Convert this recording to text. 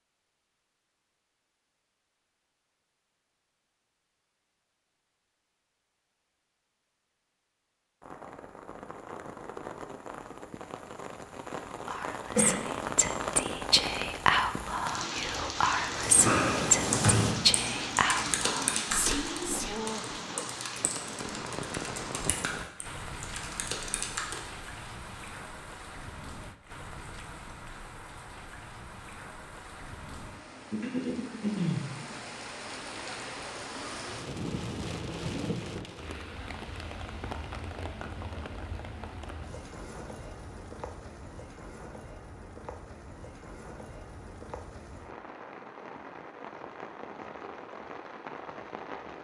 Listening to DJ Outlaw. You are listening to DJ Outlaw.